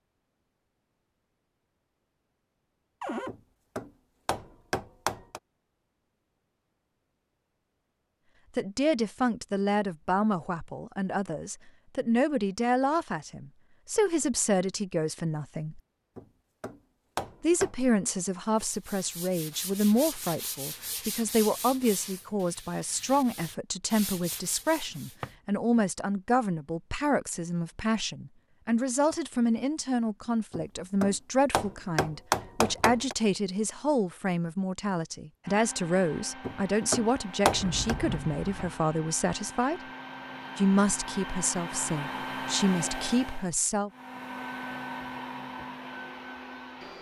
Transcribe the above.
That dear defunct the Laird of Balmerwhapple and others, that nobody dare laugh at him, so his absurdity goes for nothing. These appearances of half-suppressed rage were the more frightful because they were obviously caused by a strong effort to temper with discretion an almost ungovernable paroxysm of passion, and resulted from an internal conflict of the most dreadful kind, which agitated his whole frame of mortality. And as to Rose, I don't see what objection she could have made if her father was satisfied. She must keep herself safe. She must keep herself...